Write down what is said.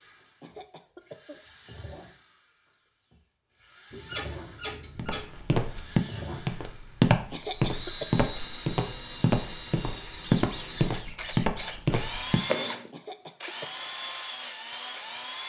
(no speech)